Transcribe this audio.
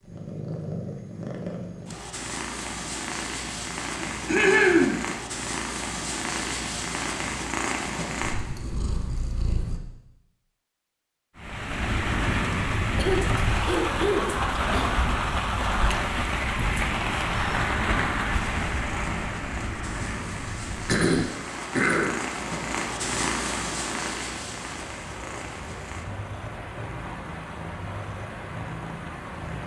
(no speech)